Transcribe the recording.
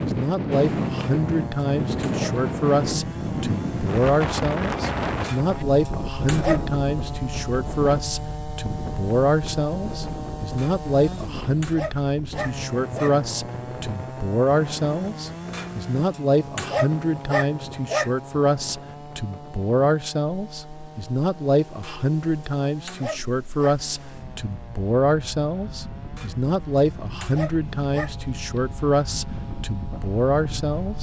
Is not life 100 times too short for us to bore ourselves? Is not life 100 times too short for us to bore ourselves? Is not life 100 times too short for us to bore ourselves? Is not life 100 times too short for us to bore ourselves? Is not life 100 times too short for us to bore ourselves? Is not life 100 times too short for us to bore ourselves?